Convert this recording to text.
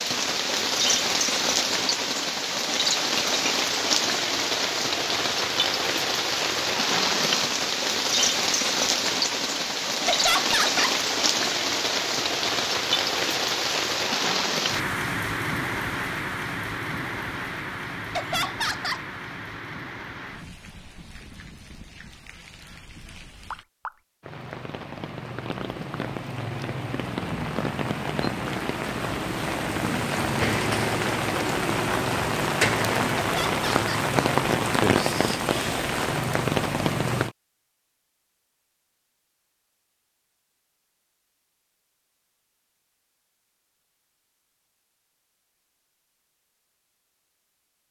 (no speech)